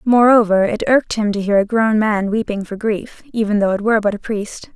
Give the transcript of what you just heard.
Moreover, it irked him to hear a grown man weeping for grief, even though it were but a priest.